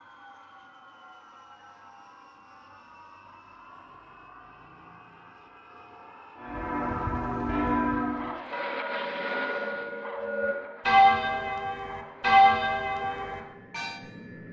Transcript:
(no speech)